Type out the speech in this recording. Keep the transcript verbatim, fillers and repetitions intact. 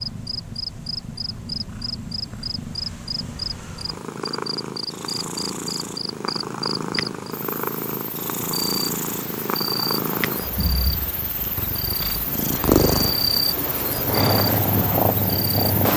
(no speech)